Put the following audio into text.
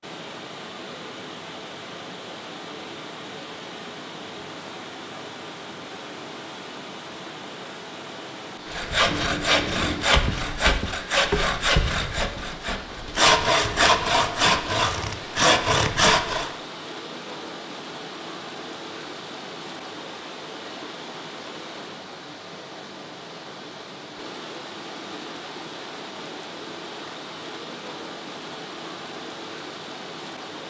(no speech)